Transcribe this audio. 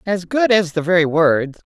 As good as the very words,